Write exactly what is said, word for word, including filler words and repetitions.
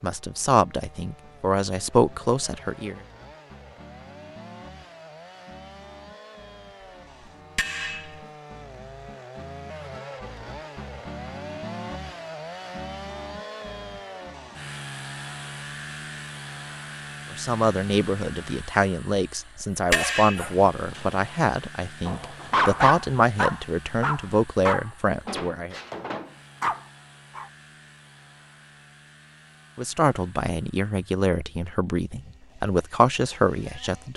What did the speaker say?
must have sobbed, I think, for as I spoke close at her ear, or some other neighborhood of the Italian lakes, since I was fond of water, but I had, I think, the thought in my head to return to Vauclair, France, where I was startled by an irregularity in her breathing, and with cautious hurry I shut the door.